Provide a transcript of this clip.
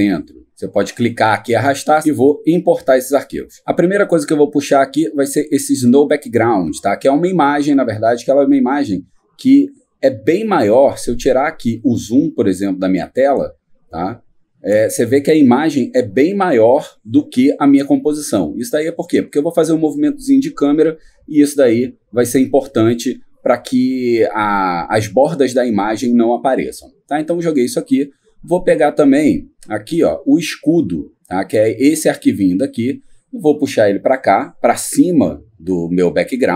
dentro. Você pode clicar aqui e arrastar e vou importar esses arquivos. A primeira coisa que eu vou puxar aqui vai ser esse Snow Background, tá? Que é uma imagem, na verdade, que ela é uma imagem que é bem maior. Se eu tirar aqui o zoom, por exemplo, da minha tela, tá? Você vê que a imagem é bem maior do que a minha composição. Isso daí é por quê? Porque eu vou fazer um movimentozinho de câmera e isso daí vai ser importante para que as bordas da imagem não apareçam. Tá? Então eu joguei isso aqui. Vou pegar também aqui ó, o escudo, tá? Que é esse arquivinho daqui. Vou puxar ele para cá, para cima do meu background.